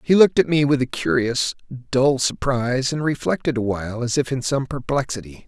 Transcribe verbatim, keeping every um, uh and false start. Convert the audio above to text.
He looked at me with a curious, dull surprise and reflected a while as if in some perplexity.